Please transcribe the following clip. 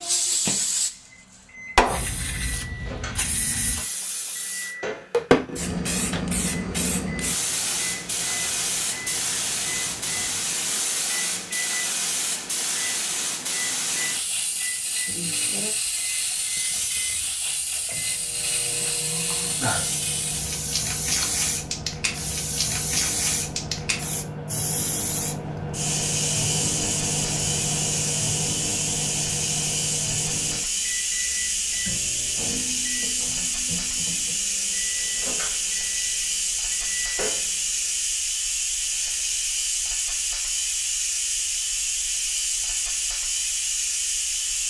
(no speech)